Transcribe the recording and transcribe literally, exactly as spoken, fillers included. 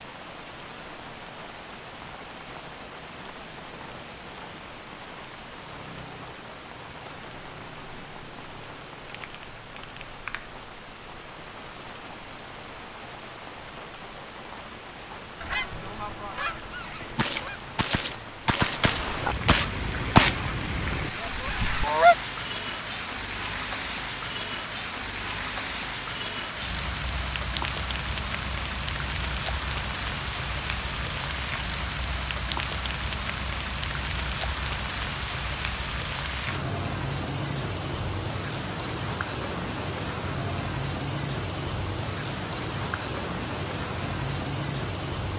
(no speech)